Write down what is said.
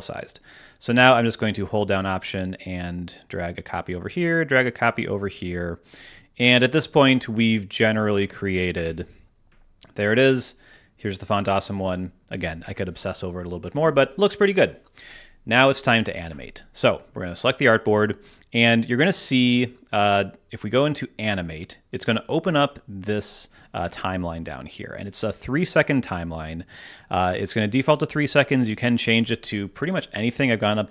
sized. So now I'm just going to hold down Option and drag a copy over here, drag a copy over here. And at this point, we've generally created, there it is. Here's the Font Awesome one. Again, I could obsess over it a little bit more, but it looks pretty good. Now it's time to animate. So we're going to select the artboard, and you're going to see if we go into animate, it's going to open up this timeline down here, and it's a 3-second timeline. It's going to default to 3 seconds. You can change it to pretty much anything. I've gone up